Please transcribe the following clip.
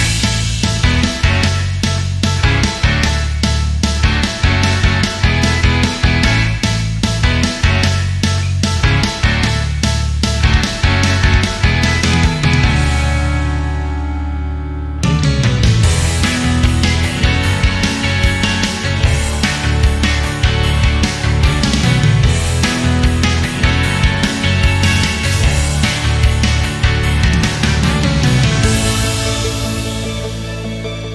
(no speech)